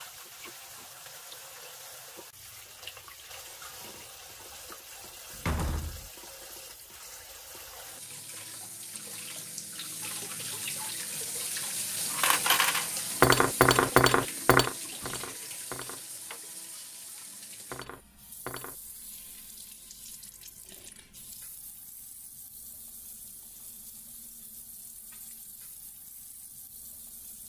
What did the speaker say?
(no speech)